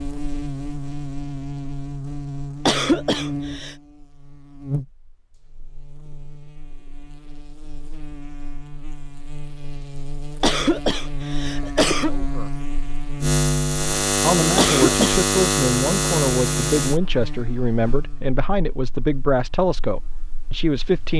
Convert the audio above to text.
On the map there were 2 crystals, and in one corner was the big Winchester, he remembered, and behind it was the big brass telescope. She was 15